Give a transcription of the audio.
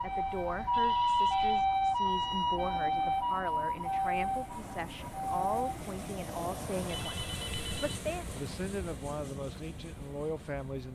At the door, her sisters seized and bore her to the parlor in a triumphal procession, all pointing and all saying at once, "But stand!" Descendant of one of the most ancient and loyal families in